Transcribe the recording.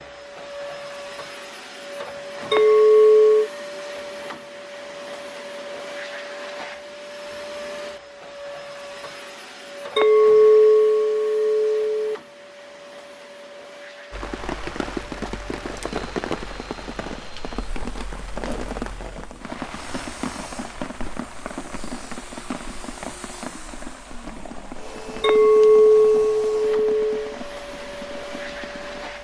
(no speech)